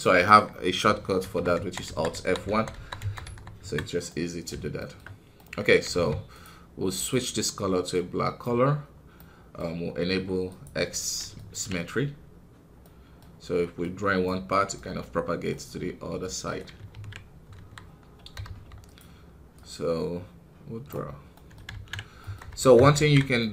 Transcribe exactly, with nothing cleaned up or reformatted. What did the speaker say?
So I have a shortcut for that, which is Alt F one. So it's just easy to do that. Okay, so we'll switch this color to a black color. Um, we'll enable X symmetry. So if we draw in one part, it kind of propagates to the other side. So we'll draw. So one thing you can